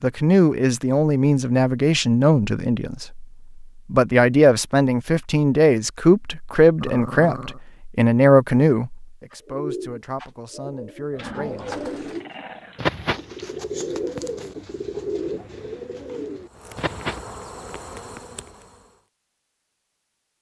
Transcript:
The canoe is the only means of navigation known to the Indians. But the idea of spending 15 days cooped, cribbed, and cramped in a narrow canoe, exposed to a tropical sun and furious rains,